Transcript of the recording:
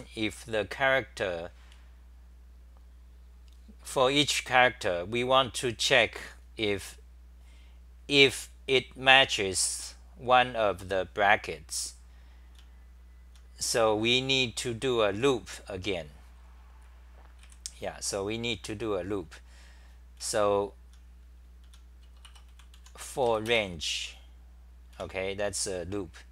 if the character, for each character, we want to check if it matches one of the brackets. So we need to do a loop again. Yeah, so we need to do a loop. So for range, okay, that's a loop.